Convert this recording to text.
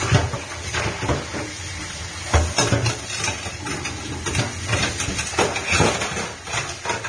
(no speech)